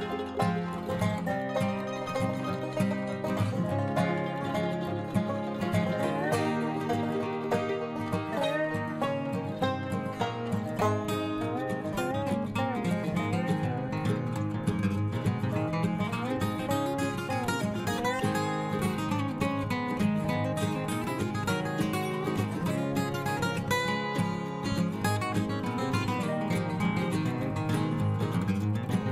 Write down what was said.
(no speech)